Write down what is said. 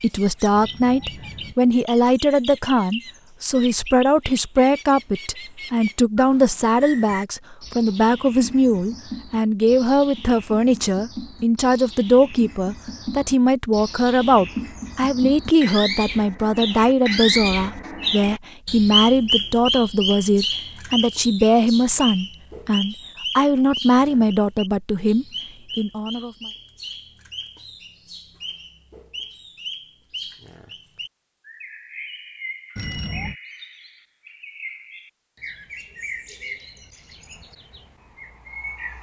It was dark night when he alighted at the khan, so he spread out his prayer carpet and took down the saddle bags from the back of his mule and gave her with her furniture in charge of the doorkeeper that he might walk her about. I have lately heard that my brother died at Bassorah, where he married the daughter of the Wazir, and that she bare him a son, and I will not marry my daughter but to him in honor of my...